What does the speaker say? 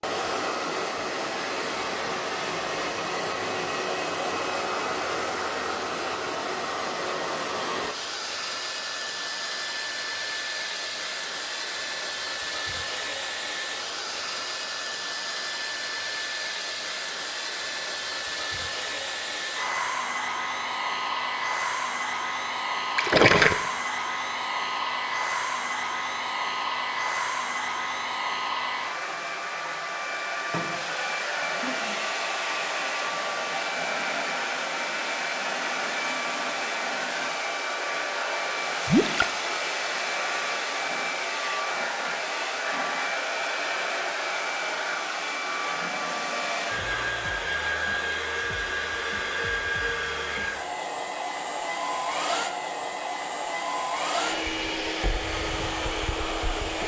(no speech)